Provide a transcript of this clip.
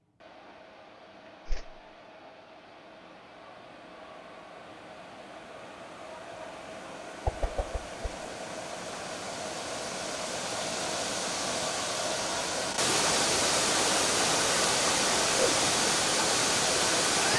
(no speech)